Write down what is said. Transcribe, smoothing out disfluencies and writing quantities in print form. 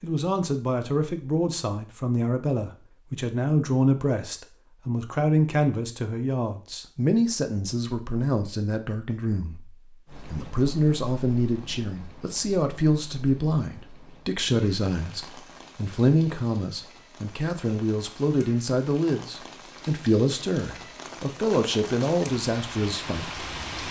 It was answered by a terrific broadside from the Arabella, which had now drawn abreast, and was crowding canvas to her yards. Many sentences were pronounced in that darkened room, and the prisoners often needed cheering. "Let's see how it feels to be blind." Dick shut his eyes, and flaming commas and Catherine wheels floated inside the lids. "And feel a stir, a fellowship in all disastrous fight.